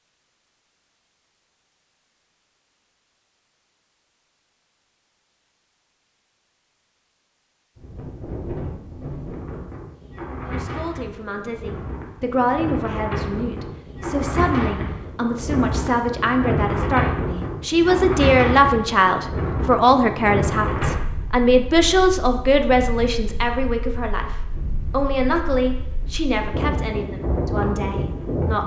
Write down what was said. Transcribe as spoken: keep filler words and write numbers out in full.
I was called home from Aunt Izzy. The growling overhead was renewed, so suddenly, and with so much savage anger that it startled me. She was a dear, loving child, for all her careless habits, and made bushels of good resolutions every week of her life. Only unluckily, she never kept any of them to one day, not